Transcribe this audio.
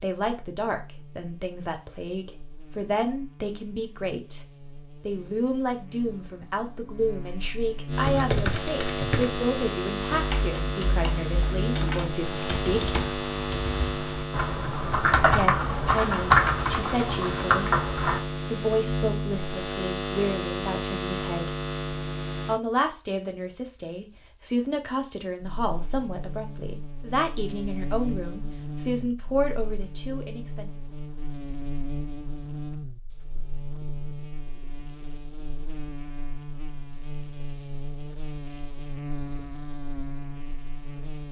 They like the dark than things that plague, for then they can be great. They loom like doom from out the gloom, and shriek, "I am your fate, for both of you in pasture," he cried nervously, before Susan could speak. "Yes, I know. She said she was going." The boy spoke listlessly, wearily, without turning his head. On the last day of the nurse's stay, Susan accosted her in the hall somewhat abruptly. That evening in her own room, Susan pored over the 2 inexpensive...